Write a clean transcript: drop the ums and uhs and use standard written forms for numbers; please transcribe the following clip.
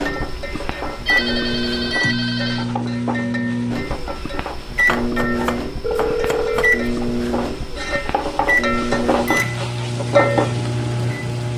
(no speech)